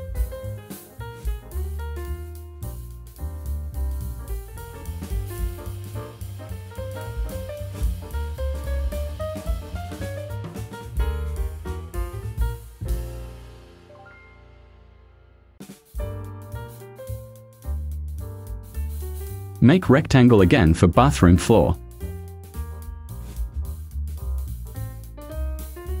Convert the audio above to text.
Make rectangle again for bathroom floor.